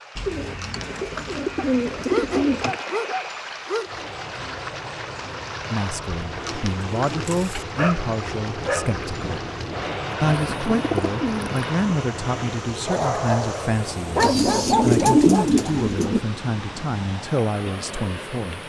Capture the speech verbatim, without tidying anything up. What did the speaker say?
Masculine, being logical, impartial, skeptical. I was quite little. My grandmother taught me to do certain kinds of fancy work, and I continued to do a little from time to time until I was twenty-four.